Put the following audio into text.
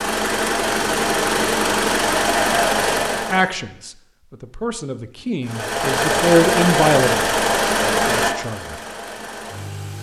Actions. But the person of the king is declared inviolable.